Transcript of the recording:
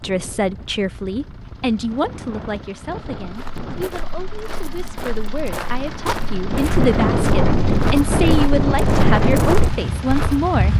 Idris said cheerfully. And you want to look like yourself again, you have only to whisper the words I have taught you into the basket, and say you would like to have your own face once more.